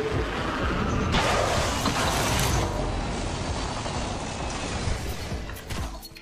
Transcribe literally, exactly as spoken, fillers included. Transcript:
(no speech)